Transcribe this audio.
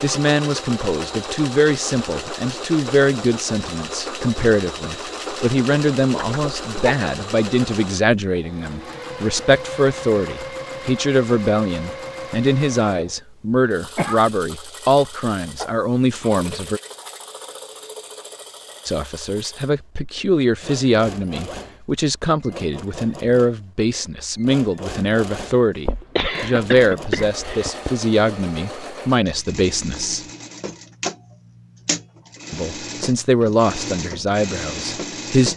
This man was composed of two very simple and two very good sentiments, comparatively, but he rendered them almost bad by dint of exaggerating them: respect for authority, hatred of rebellion, and in his eyes, murder, robbery, all crimes are only forms of officers have a peculiar physiognomy, which is complicated with an air of baseness mingled with an air of authority. Javert possessed this physiognomy, minus the baseness, since they were lost under his eyebrows. His